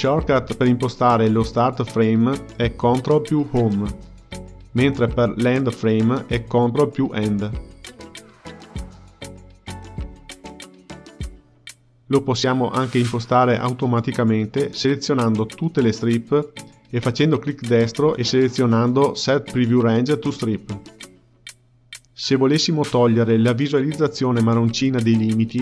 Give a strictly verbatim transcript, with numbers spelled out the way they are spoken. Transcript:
Shortcut per impostare lo Start Frame è control più Home, mentre per l'End Frame è control più End. Lo possiamo anche impostare automaticamente selezionando tutte le strip e facendo clic destro e selezionando Set Preview Range to Strip. Se volessimo togliere la visualizzazione marroncina dei limiti,